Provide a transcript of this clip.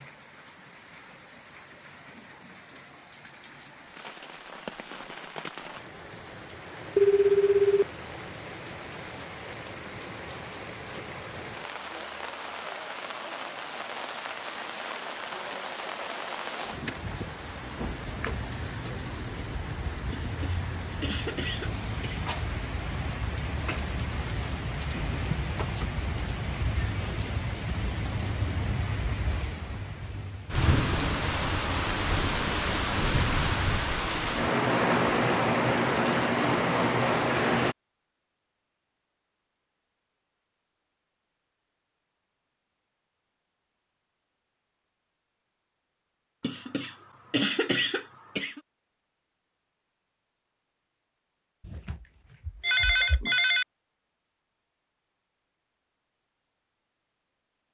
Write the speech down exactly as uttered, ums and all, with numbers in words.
(no speech)